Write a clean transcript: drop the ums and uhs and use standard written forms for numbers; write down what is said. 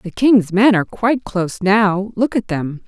The king's men are quite close now. Look at them.